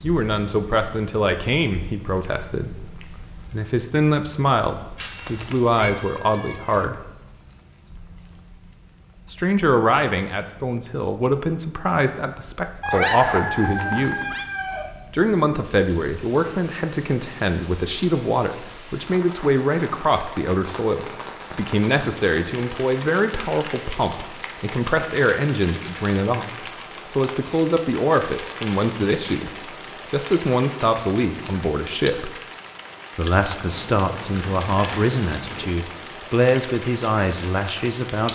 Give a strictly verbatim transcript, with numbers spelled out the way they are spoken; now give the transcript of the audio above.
You were none so pressed until I came, he protested. And if his thin lips smiled, his blue eyes were oddly hard. A stranger arriving at Stones Hill would have been surprised at the spectacle offered to his view. During the month of February, the workmen had to contend with a sheet of water which made its way right across the outer soil. It became necessary to employ very powerful pumps and compressed air engines to drain it off, so as to close up the orifice from whence it issued, just as one stops a leak on board a ship. Velasquez starts into a half-risen attitude, glares with his eyes, lashes about